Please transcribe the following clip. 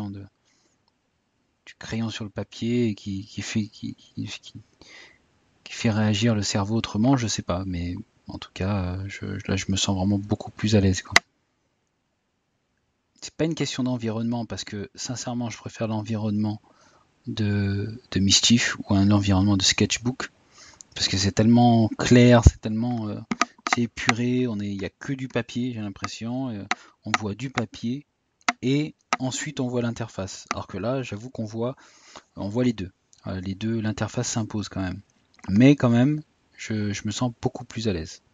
du crayon sur le papier et qui fait réagir le cerveau autrement, je sais pas, mais en tout cas, là je me sens vraiment beaucoup plus à l'aise, quoi. C'est pas une question d'environnement, parce que sincèrement je préfère l'environnement de Mischief ou l'environnement de Sketchbook, parce que c'est tellement clair, c'est tellement c'est épuré, il n'y a que du papier, j'ai l'impression, on voit du papier et ensuite on voit l'interface, alors que là j'avoue qu'on voit les deux. Les deux, l'interface s'impose quand même, mais quand même je me sens beaucoup plus à l'aise.